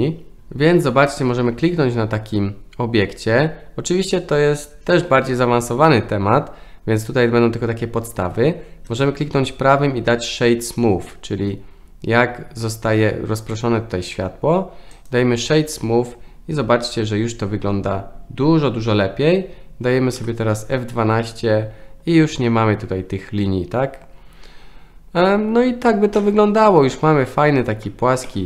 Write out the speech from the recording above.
Więc zobaczcie, możemy kliknąć na takim obiekcie. Oczywiście to jest też bardziej zaawansowany temat, więc tutaj będą tylko takie podstawy. Możemy kliknąć prawym i dać Shade Smooth, czyli jak zostaje rozproszone tutaj światło. Dajemy Shade Smooth i zobaczcie, że już to wygląda dużo lepiej. Dajemy sobie teraz F12 i już nie mamy tutaj tych linii, tak? No i tak by to wyglądało. Już mamy fajny taki płaski